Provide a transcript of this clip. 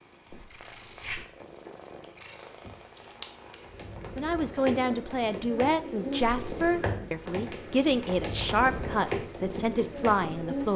When I was going down to play a duet with Jasper, carefully giving it a sharp cut that sent it flying on the floor.